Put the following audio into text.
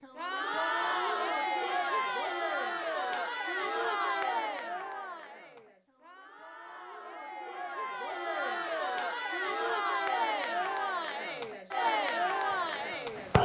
(no speech)